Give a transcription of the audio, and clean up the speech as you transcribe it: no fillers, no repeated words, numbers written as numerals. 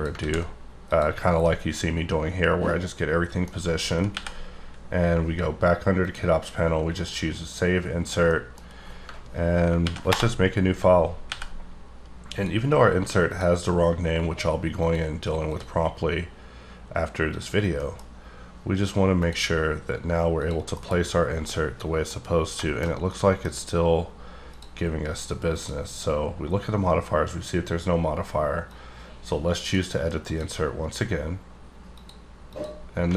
do, kind of like you see me doing here, where I just get everything positioned, and we go back under the KitOps panel. We just choose a save, insert, and let's just make a new file. And even though our insert has the wrong name, which I'll be going and dealing with promptly after this video, we just want to make sure that now we're able to place our insert the way it's supposed to, and it looks like it's still giving us the business. So we look at the modifiers, we see if there's no modifier. So let's choose to edit the insert once again. And